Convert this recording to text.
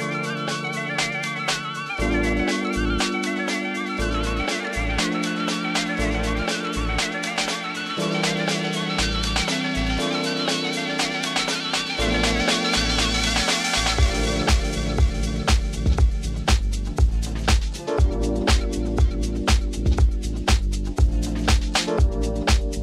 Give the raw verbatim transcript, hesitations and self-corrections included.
(no speech)